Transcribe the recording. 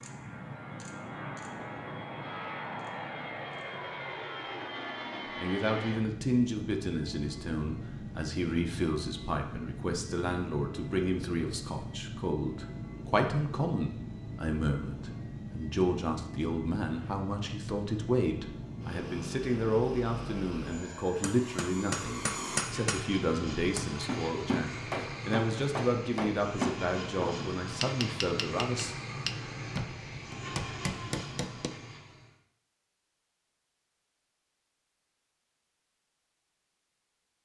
And without even a tinge of bitterness in his tone, as he refills his pipe and requests the landlord to bring him 3 of Scotch, cold. "Quite uncommon," I murmured, and George asked the old man how much he thought it weighed. I had been sitting there all the afternoon and had caught literally nothing, except a few dozen days and a squirrel jack, and I was just about giving it up as a bad job when I suddenly felt a rather